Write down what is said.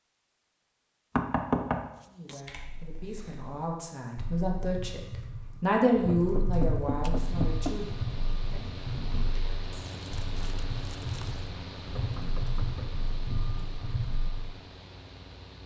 Anywhere, in the basement or outside. Do not touch it. Neither you, nor your wife, nor your children. Okay?